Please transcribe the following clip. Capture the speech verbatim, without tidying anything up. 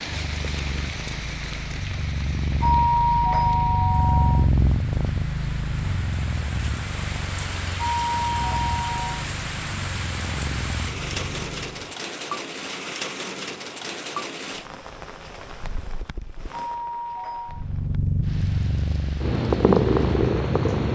(no speech)